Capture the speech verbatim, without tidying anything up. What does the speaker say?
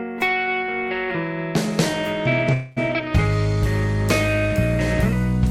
(no speech)